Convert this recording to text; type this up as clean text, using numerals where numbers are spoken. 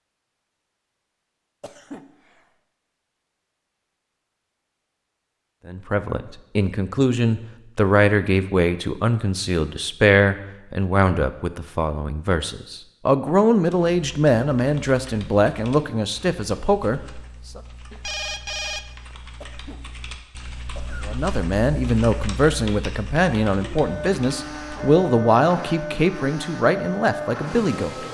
then prevalent. In conclusion, the writer gave way to unconcealed despair and wound up with the following verses. A grown middle-aged man, a man dressed in black and looking as stiff as a poker. Another man, even though conversing with a companion on important business, will the while keep capering to right and left like a billy goat.